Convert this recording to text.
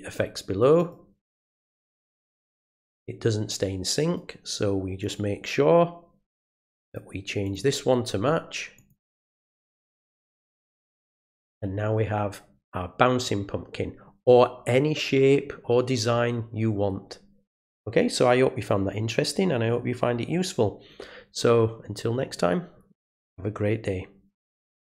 effects below. It doesn't stay in sync, so we just make sure that we change this one to match. And now we have our bouncing pumpkin, or any shape or design you want. Okay, so I hope you found that interesting and I hope you find it useful. So until next time, have a great day.